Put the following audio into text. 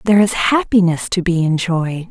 There is happiness to be enjoyed.